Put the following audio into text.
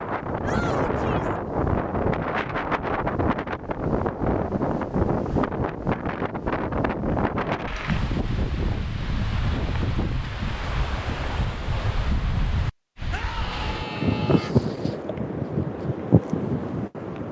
(no speech)